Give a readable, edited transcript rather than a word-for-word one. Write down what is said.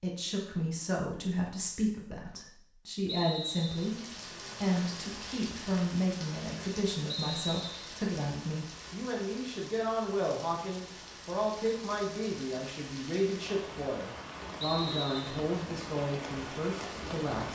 It shook me so to have to speak of that," she added simply, "and to keep from making an exhibition of myself took it out of me." "You and me should get on well, Hawken. For I'll take my baby I should be rated ship's boy." Long John told the story from first to last,